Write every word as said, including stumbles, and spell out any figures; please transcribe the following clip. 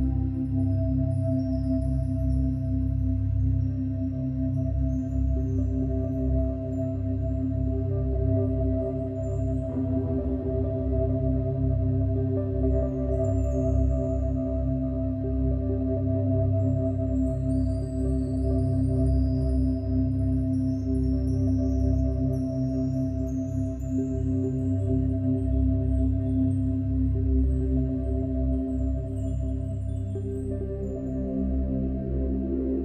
(no speech)